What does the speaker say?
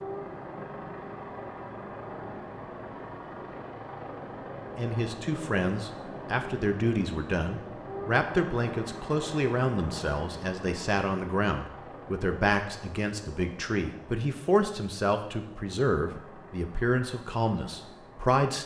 And his two friends, after their duties were done, wrapped their blankets closely around themselves as they sat on the ground, with their backs against a big tree. But he forced himself to preserve the appearance of calmness. Pride